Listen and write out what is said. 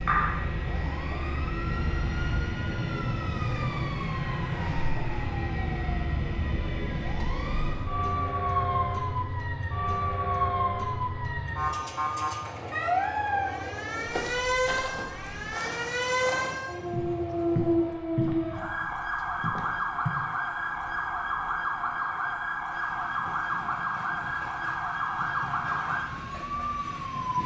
(no speech)